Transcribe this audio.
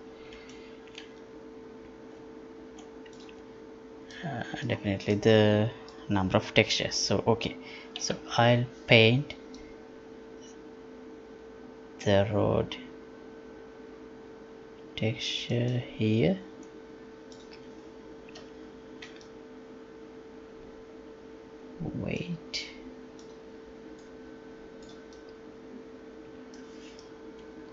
definitely the number of textures. So okay, so I'll paint the road texture here. Wait,